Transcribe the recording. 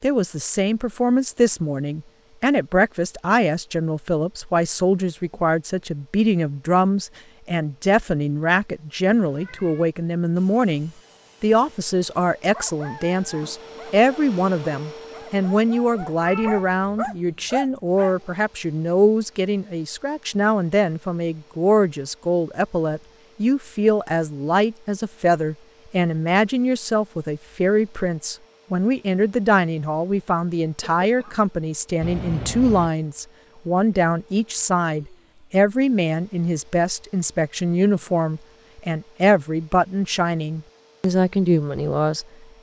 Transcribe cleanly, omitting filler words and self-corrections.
There was the same performance this morning, and at breakfast I asked General Phillips why soldiers required such a beating of drums and deafening racket generally to awaken them in the morning. The officers are excellent dancers, every one of them, and when you are gliding around, your chin or perhaps your nose getting a scratch now and then from a gorgeous gold epaulet, you feel as light as a feather and imagine yourself with a fairy prince. When we entered the dining hall, we found the entire company standing in 2 lines, one down each side, every man in his best inspection uniform, and every button shining. As I can do, Moneylaws.